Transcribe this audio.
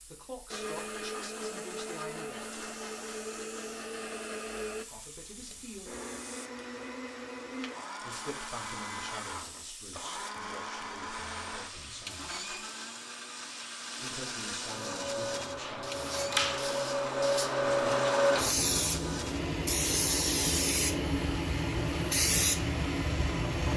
The clock stopped just as he reached the iron gate. Half a bit of his heel. He slipped back among the shadows of the spruce and watched the roof from the broken side. He heard him standing on the roof in the